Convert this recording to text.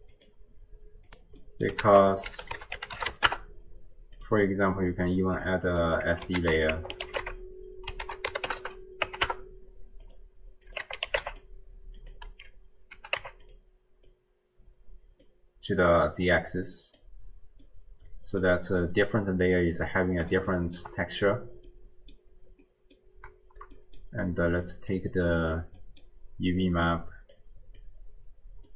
because, for example, you can even add a SD layer. To the z-axis, so that a different layer is having a different texture. And let's take the UV map